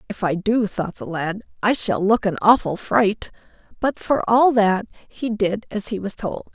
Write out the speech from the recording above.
If I do, thought the lad, I shall look an awful fright. But for all that, he did as he was told.